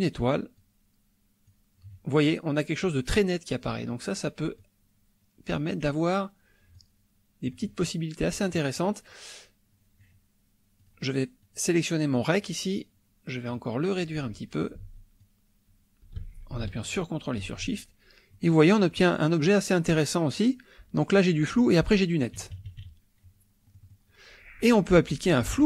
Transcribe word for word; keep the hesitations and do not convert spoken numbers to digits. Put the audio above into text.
une étoile, vous voyez, on a quelque chose de très net qui apparaît. Donc ça, ça peut permettre d'avoir des petites possibilités assez intéressantes. Je vais sélectionner mon rec ici, je vais encore le réduire un petit peu, en appuyant sur contrôle et sur shift, et vous voyez, on obtient un objet assez intéressant aussi. Donc là j'ai du flou et après j'ai du net. Et on peut appliquer un flou